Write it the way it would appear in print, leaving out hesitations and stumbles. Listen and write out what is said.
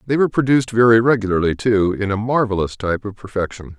They were produced very regularly, too, in a marvelous type of perfection.